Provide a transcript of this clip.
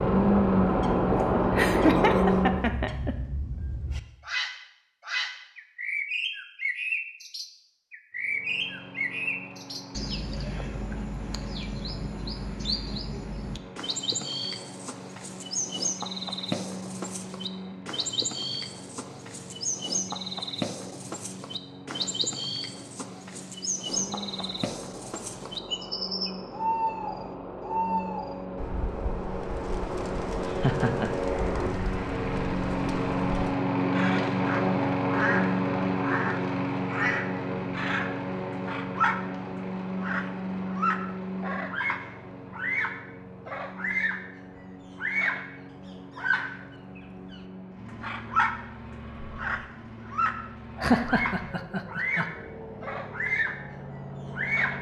(no speech)